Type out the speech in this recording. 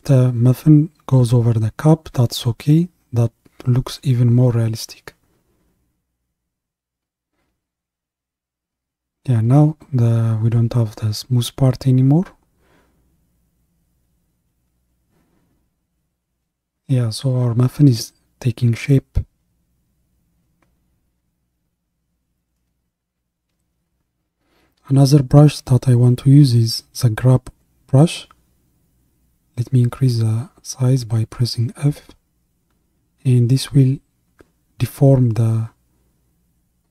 the muffin goes over the cup. That's okay. That looks even more realistic. Yeah, now we don't have the smooth part anymore. Yeah, so our muffin is taking shape. Another brush that I want to use is the grab brush. Let me increase the size by pressing F, and this will deform the